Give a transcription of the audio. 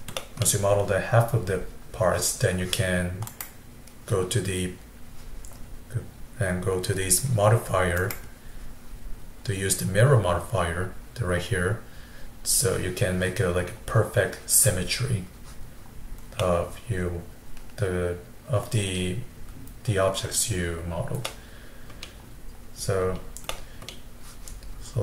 Once you model the half of the parts, then you can go to this modifier to use the mirror modifier right here, so you can make it like a perfect symmetry of the objects you modeled. So